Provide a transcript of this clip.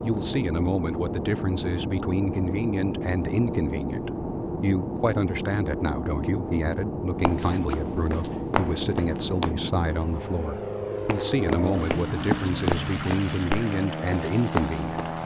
You'll see in a moment what the difference is between convenient and inconvenient. You quite understand it now, don't you? He added, looking kindly at Bruno, who was sitting at Sylvie's side on the floor. You'll see in a moment what the difference is between convenient and inconvenient.